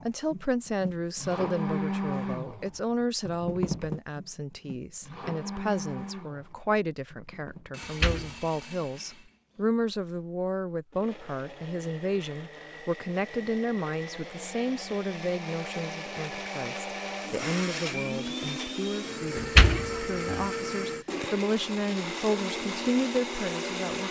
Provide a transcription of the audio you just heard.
Until Prince Andrew settled in Bogucharovo, its owners had always been absentees, and its peasants were of quite a different character from those of Bald Hills. Rumors of the war with Bonaparte and his invasion were connected in their minds with the same sort of vague notions of Antichrist, the end of the world, and pure freedom. The superior officers, the militiamen, and the soldiers continued their prayers without